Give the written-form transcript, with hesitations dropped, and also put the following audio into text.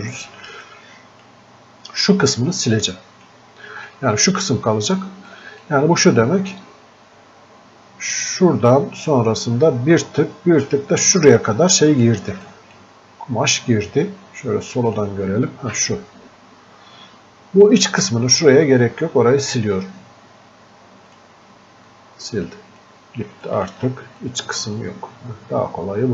Şu kısmını sileceğim. Yani şu kısım kalacak. Yani bu şu demek. Şuradan sonrasında bir tık da şuraya kadar şey girdi. Kumaş girdi. Şöyle soladan görelim. Şu. Bu iç kısmını şuraya gerek yok. Orayı siliyorum. Sildim. Gitti artık. İç kısım yok. Daha kolayı bu.